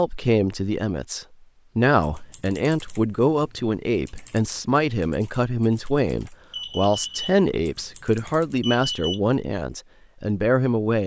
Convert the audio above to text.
help came to the emmets. Now an ant would go up to an ape and smite him and cut him in twain, whilst 10 apes could hardly master one ant and bear him away